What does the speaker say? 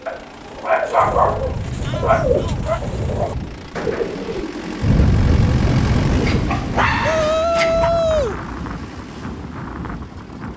(no speech)